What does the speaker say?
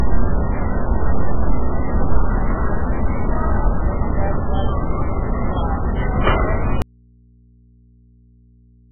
(no speech)